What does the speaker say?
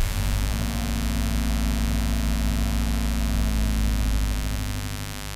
(no speech)